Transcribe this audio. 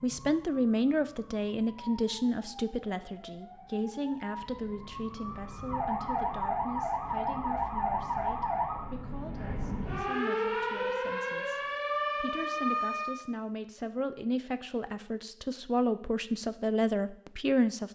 We spent the remainder of the day in a condition of stupid lethargy, gazing after the retreating vessel until the darkness, hiding her from our sight, recalled us in some measure to our senses. Peters and Augustus now made several ineffectual efforts to swallow portions of the leather. The appearance of